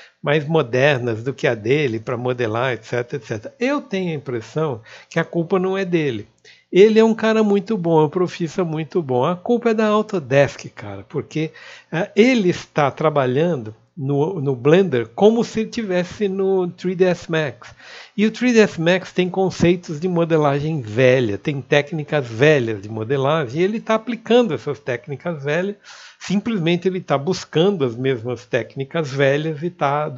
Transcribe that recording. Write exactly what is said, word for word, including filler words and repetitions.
mais modernas do que a dele para modelar, etc, etcétera. Eu tenho a impressão que a culpa não é dele. Ele é um cara muito bom, é um profissa muito bom. A culpa é da Autodesk, cara, porque uh, ele está trabalhando no, no Blender como se estivesse no três D S Max. E o três D S Max tem conceitos de modelagem velha, tem técnicas velhas de modelagem, e ele está aplicando essas técnicas velhas, simplesmente ele está buscando as mesmas técnicas velhas e está